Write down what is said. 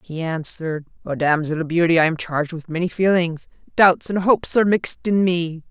He answered, "O damsel of beauty, I am charged with many feelings. Doubts and hopes are mixed in me.